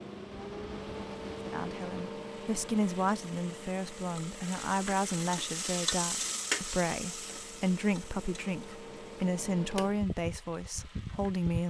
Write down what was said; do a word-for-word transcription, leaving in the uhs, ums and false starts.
said Aunt Helen. Her skin is whiter than the fairest blonde, and her eyebrows and lashes very dark, grey. And drink, puppy, drink, in a stentorian bass voice, holding me in